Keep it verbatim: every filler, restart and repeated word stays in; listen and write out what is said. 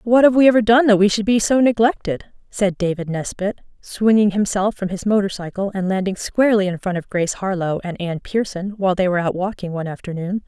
"What have we ever done that we should be so neglected?" said David Nesbitt, swinging himself from his motorcycle and landing squarely in front of Grace Harlow and Ann Pearson while they were out walking one afternoon.